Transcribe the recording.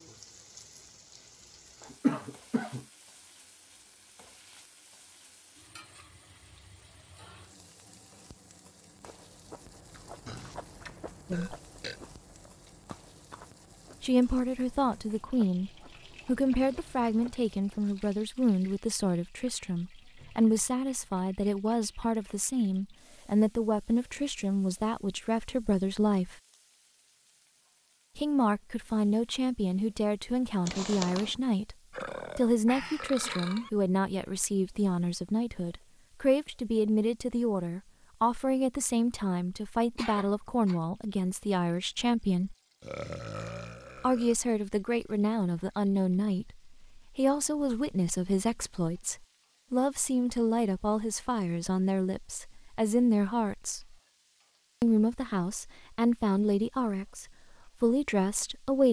She imparted her thought to the queen, who compared the fragment taken from her brother's wound with the sword of Tristram, and was satisfied that it was part of the same, and that the weapon of Tristram was that which reft her brother's life. King Mark could find no champion who dared to encounter the Irish knight, till his nephew Tristram, who had not yet received the honours of knighthood, craved to be admitted to the order, offering at the same time to fight the Battle of Cornwall against the Irish champion. Argius heard of the great renown of the unknown knight. He also was witness of his exploits. Love seemed to light up all his fires on their lips, as in their hearts. In the room of the house, and found Lady Aurex, fully dressed, awaiting